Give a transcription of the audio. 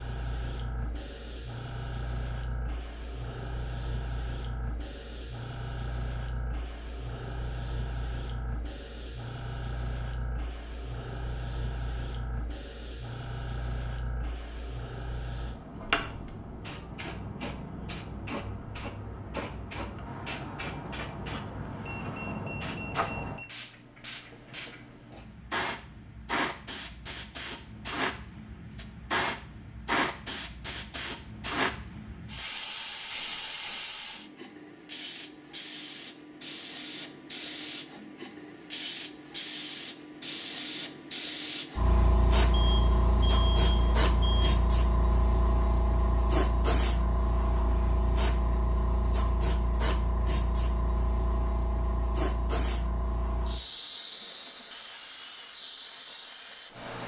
(no speech)